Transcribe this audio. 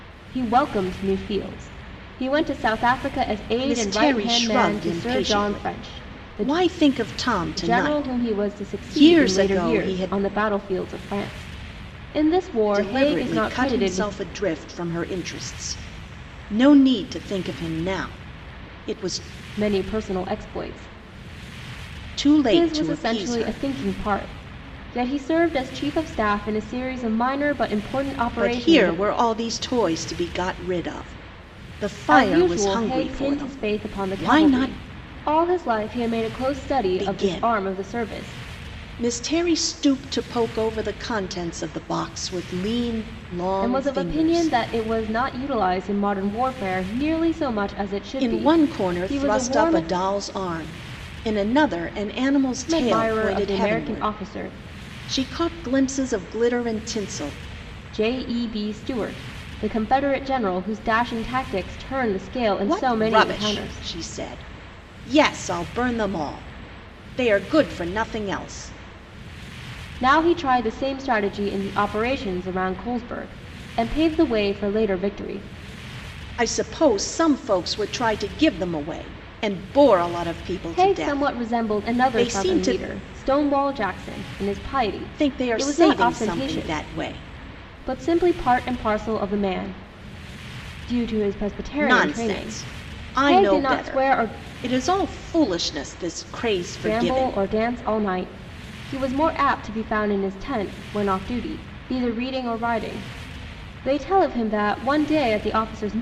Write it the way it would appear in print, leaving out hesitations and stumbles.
He welcomed new fields. He went to South Africa as aide and right-hand man to Sir John French. Why think of Tom tonight? The general whom he was to succeed in later years on the battlefields of France. In this war, Haig is not cut himself adrift from her interests. No need to think of him now. It was many personal exploits. Too late to appease her. His was essentially a thinking part. Yet he served as chief of staff in a series of minor but important operations. But here were all these toys to be got rid of. The fire was hungry for them. His faith upon the cavalry. Why not? All his life he had made a close study of this arm of the service. Miss Terry stooped to poke over the contents of the box with lean, long and was of opinion that it was not utilized in modern warfare nearly so much as it should be. In one corner thrust up a doll's arm. In another, an animal's tail pointed heavenward. American officer. She caught glimpses of glitter and tinsel. J.E.B. Stuart, the Confederate general whose dashing tactics turned the scale in so many encounters. She said. Yes, I'll burn them all. They are good for nothing else. Now he tried the same strategy in the operations around Colesburg, and paved the way for later victory. I suppose some folks would try to give them away, and bore a lot of people to death. Haig somewhat resembled another Southern leader, Stonewall Jackson, in his piety. Think they are saving something that way. But simply part and parcel of the man, due to his Presbyterian training. I know better. Swear or it is all foolishness, this craze for giving. Gamble or dance all night. He was more apt to be found in his tent when off duty, either reading or writing. They tell of him that one day at the officers'